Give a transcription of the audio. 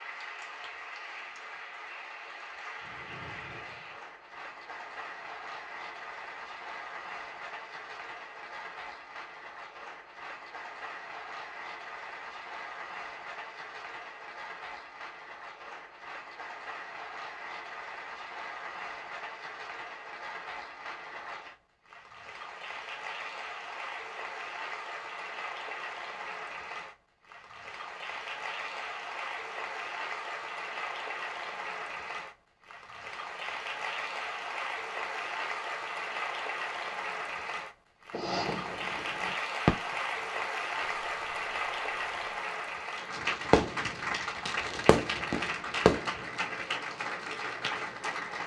(no speech)